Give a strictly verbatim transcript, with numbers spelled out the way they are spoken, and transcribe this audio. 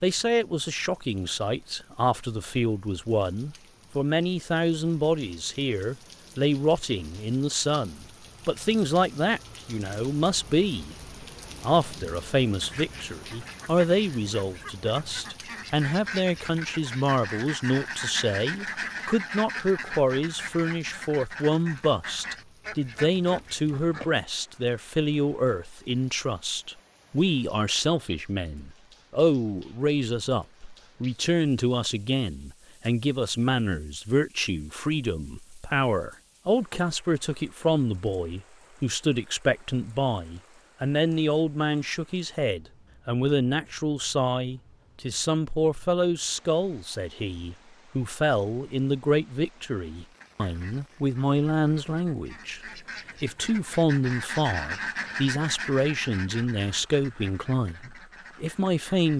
They say it was a shocking sight after the field was won, for many thousand bodies here lay rotting in the sun. But things like that, you know, must be. After a famous victory, are they resolved to dust, and have their country's marbles naught to say? Could not her quarries furnish forth one bust, did they not to her breast their filial earth entrust? We are selfish men. Oh, raise us up, return to us again, and give us manners, virtue, freedom, power. Old Caspar took it from the boy, who stood expectant by, and then the old man shook his head, and with a natural sigh, "'Tis some poor fellow's skull," said he, "who fell in the great victory." Mine with my land's language. If too fond and far these aspirations in their scope incline, if my fame